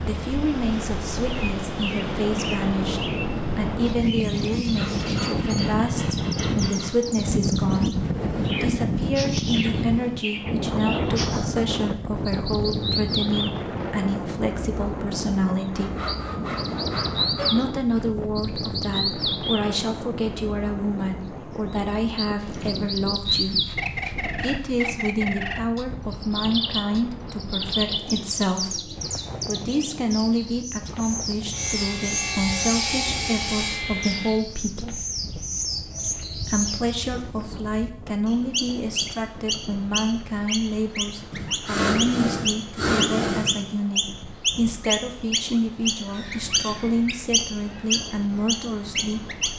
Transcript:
The few remains of sweetness in her face vanished, and even the allurement from lust, when the sweetness is gone, disappeared in the energy which now took possession of her whole threatening and inflexible personality. Not another word of that, or I shall forget you are a woman, or that I have ever loved you. It is within the power of mankind to perfect itself, but this can only be accomplished through the unselfish effort of the whole people. And pleasure of life can only be extracted when mankind labors harmoniously together as a unit, instead of each individual struggling separately and murderously